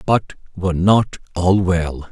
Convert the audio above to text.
but were not all well.